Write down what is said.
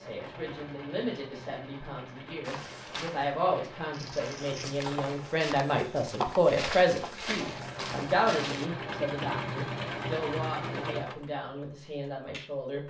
Originally limited to 70 pounds a year, because I have always contemplated making any young friend I might thus employ a present, too. Undoubtedly, said the doctor, still walking me up and down with his hand on my shoulder,